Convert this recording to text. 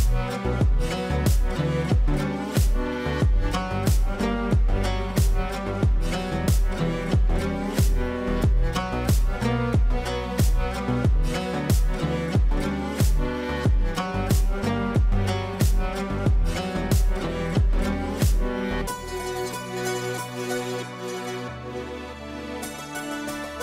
(no speech)